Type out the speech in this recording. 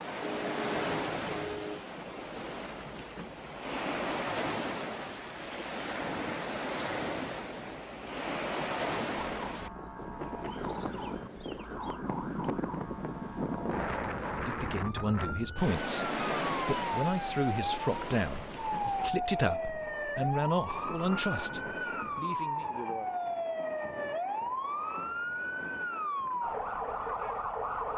Did begin to undo his points, but when I threw his frock down, he clipped it up and ran off, all untrussed, leaving me.